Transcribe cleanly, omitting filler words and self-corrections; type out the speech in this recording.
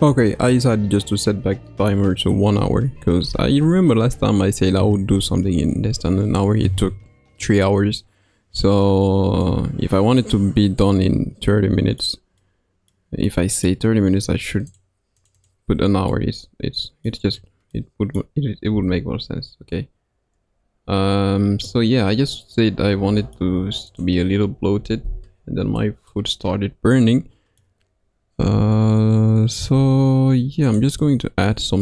Okay, I decided just to set back the timer to 1 hour, because I remember last time I said I would do something in less than an hour. It took 3 hours. So if I wanted to be done in 30 minutes, if I say 30 minutes, I should put an hour. It would make more sense. Okay. So yeah, I just said I wanted to be a little bloated, and then my food started burning. So yeah, I'm just going to add some